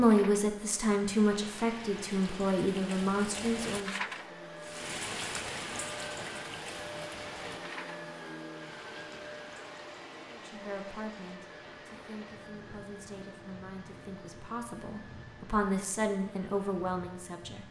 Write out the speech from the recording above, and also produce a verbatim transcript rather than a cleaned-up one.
Emily was at this time too much affected to employ either remonstrance or... to her apartment to think if in the present state of her mind to think was possible upon this sudden and overwhelming subject.